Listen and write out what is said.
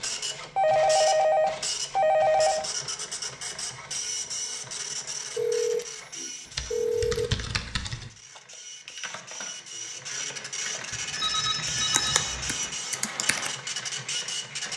(no speech)